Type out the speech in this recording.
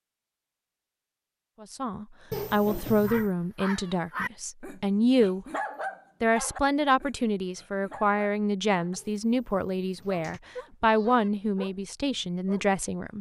Poisson, I will throw the room into darkness. And you... There are splendid opportunities for acquiring the gems these Newport ladies wear by one who may be stationed in the dressing room.